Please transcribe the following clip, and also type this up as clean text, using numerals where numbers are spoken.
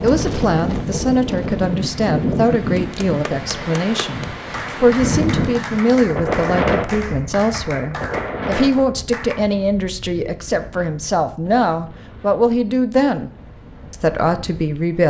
It was a plan the senator could understand without a great deal of explanation, for he seemed to be familiar with the like improvements elsewhere. "If he won't stick to any industry except for himself now, what will he do then?" "That ought to be rebuilt."